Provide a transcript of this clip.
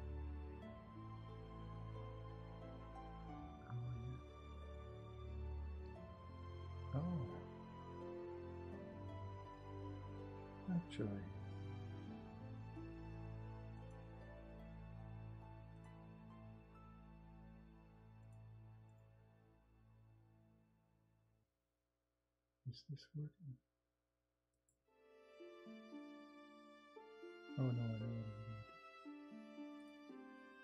Actually, is this working? Oh no, I don't want to do it.